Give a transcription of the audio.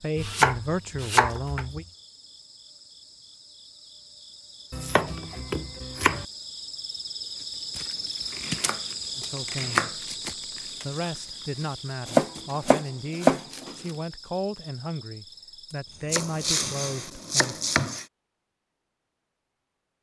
faith and virtue were alone weak. Until came. The rest did not matter. Often, indeed, she went cold and hungry, that they might be clothed and